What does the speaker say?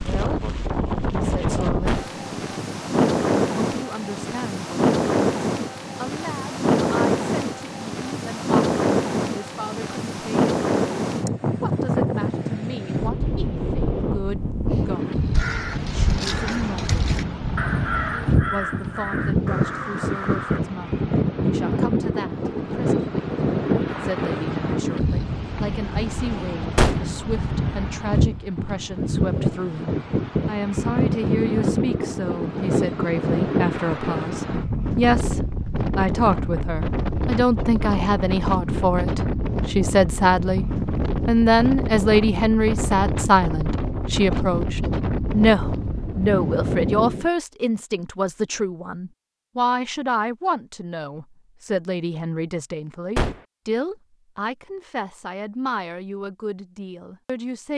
Well, he said slowly, don't you understand? A lad I sent to Eve and offered his father couldn't pay him. What does it matter to me what he thinks? Good God. She is immortal, was the thought that rushed through Sir Wilfrid's mind. We shall come to that presently, said Lady Henry shortly. Like an icy wave, a swift and tragic impression swept through him. I am sorry to hear you speak so, he said gravely, after a pause. Yes, I talked with her. I don't think I have any heart for it, she said sadly. And then, as Lady Henry sat silent, she approached. No, Wilfrid, your first instinct was the true one. Why should I want to know? Said Lady Henry disdainfully. Still, I confess I admire you a good deal. Heard you say